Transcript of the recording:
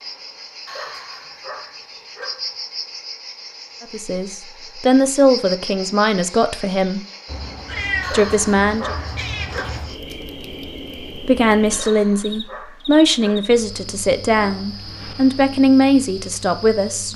Purposes than the silver the king's miners got for him. After this man, began Mr. Lindsay, motioning the visitor to sit down, and beckoning Maisie to stop with us.